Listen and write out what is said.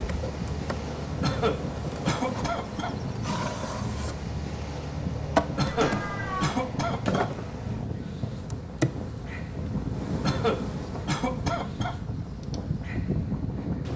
(no speech)